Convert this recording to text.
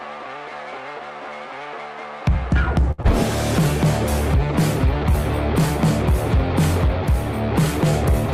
(no speech)